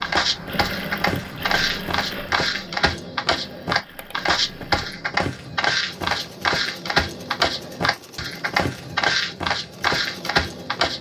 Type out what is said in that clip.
(no speech)